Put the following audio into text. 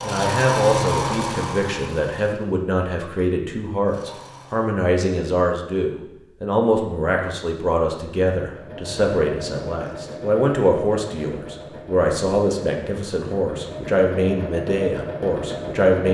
I have also a deep conviction that heaven would not have created two hearts, harmonizing as ours do, and almost miraculously brought us together to separate us at last. When I went to a horse dealer's, where I saw this magnificent horse, which I have named Medea,